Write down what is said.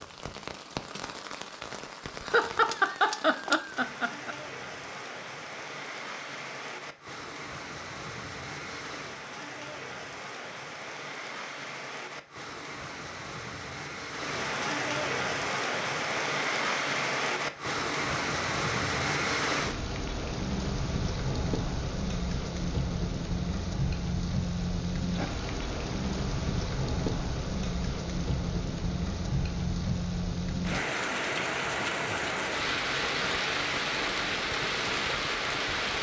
(no speech)